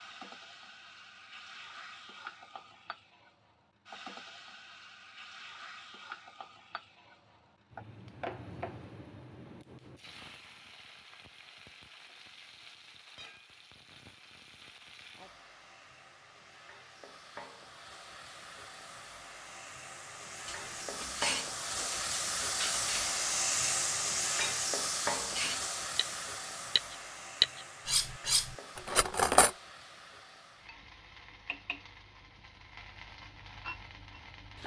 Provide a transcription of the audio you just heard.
(no speech)